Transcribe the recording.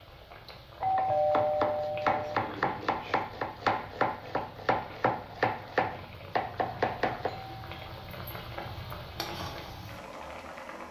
(no speech)